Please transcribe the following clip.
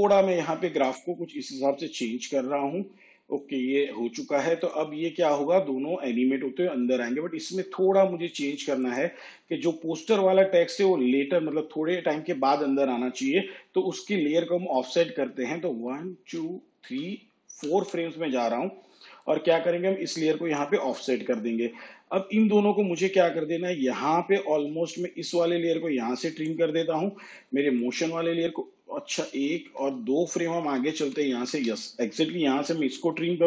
थोड़ा मैं यहाँ पे ग्राफ को कुछ इस हिसाब से चेंज कर रहा हूँ। ओके, ये हो चुका है। तो अब ये क्या होगा, दोनों एनिमेट होते हुए अंदर आएंगे, बट इसमें थोड़ा मुझे चेंज करना है कि जो पोस्टर वाला टेक्स्ट है वो लेटर मतलब थोड़े टाइम के बाद अंदर आना चाहिए। तो उसकी लेयर को हम ऑफसेट करते हैं। तो 1 2 3 4 फ्रेम्स में जा रहा हूँ और क्या करेंगे, हम इस लेयर को यहाँ पे ऑफसेट कर देंगे। अब इन दोनों को मुझे क्या कर देना है, यहाँ पे ऑलमोस्ट मैं इस वाले लेयर को यहाँ से ट्रिम कर देता हूँ, मेरे मोशन वाले लेयर को। अच्छा, 1 और 2 फ्रेम हम आगे चलते हैं यहाँ से। यस, एग्जैक्टली यहाँ से मैं इसको ट्रिम